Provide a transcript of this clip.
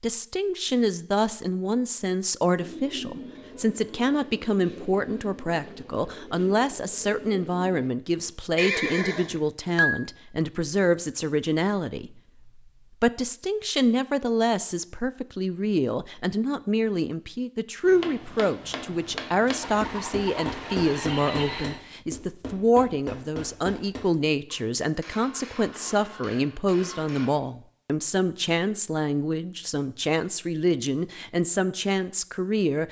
Distinction is thus in one sense artificial, since it cannot become important or practical unless a certain environment gives play to individual talent and preserves its originality. But distinction nevertheless is perfectly real, and not merely imputes. The true reproach to which aristocracy and theism are open is the thwarting of those unequal natures and the consequent suffering imposed on them all. Some chance language, some chance religion, and some chance career